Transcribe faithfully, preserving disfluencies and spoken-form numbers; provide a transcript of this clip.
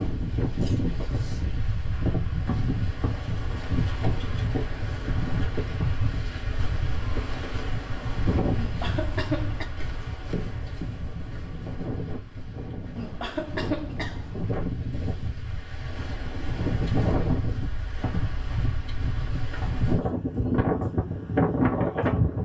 (no speech)